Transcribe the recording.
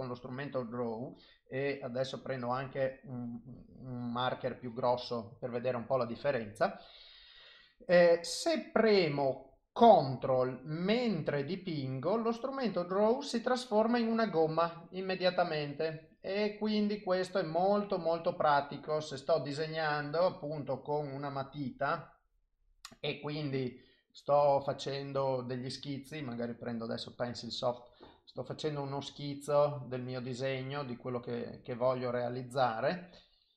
con lo strumento Draw, e adesso prendo anche un marker più grosso per vedere un po' la differenza. Se premo Ctrl mentre dipingo, lo strumento Draw si trasforma in una gomma immediatamente, e quindi questo è molto molto pratico se sto disegnando appunto con una matita e quindi sto facendo degli schizzi. Magari prendo adesso Pencilsoft, sto facendo uno schizzo del mio disegno, di quello che voglio realizzare,